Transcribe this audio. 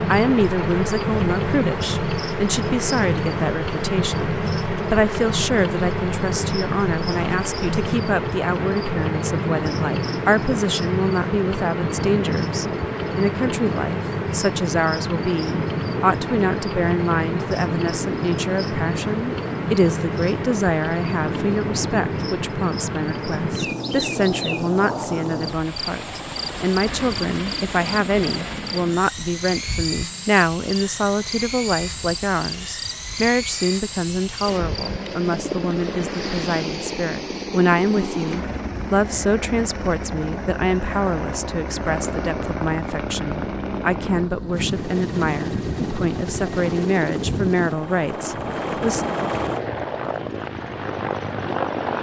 I am neither whimsical nor prudish, and should be sorry to get that reputation; but I feel sure that I can trust to your honour when I ask you to keep up the outward appearance of wedded life. Our position will not be without its dangers, and a country life, such as ours will be, ought we not to bear in mind the evanescent nature of passion? It is the great desire I have for your respect which prompts my request. This century will not see another Bonaparte, and my children, if I have any, will not be rent from me. Now, in the solitude of a life like ours, marriage soon becomes intolerable, unless the woman is the presiding spirit. When I am with you, love so transports me that I am powerless to express the depth of my affection. I can but worship and admire, in point of separating marriage from marital rights,